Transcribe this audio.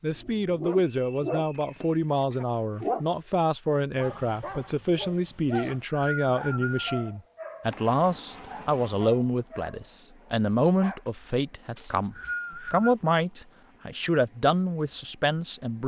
The speed of the Wizard was now about 40 miles an hour, not fast for an aircraft, but sufficiently speedy in trying out a new machine. At last, I was alone with Gladys, and the moment of fate had come. Come what might, I should have done with suspense and